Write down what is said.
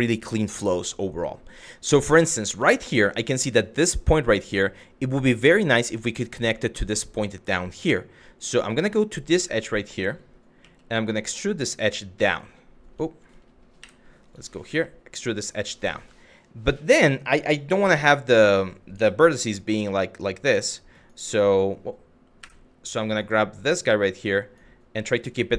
really clean flows overall. So for instance, right here, I can see that this point right here, it would be very nice if we could connect it to this point down here. So I'm going to go to this edge right here, and I'm going to extrude this edge down. Oh, let's go here, extrude this edge down. But then I don't want to have the vertices being like this. So I'm going to grab this guy right here and try to keep it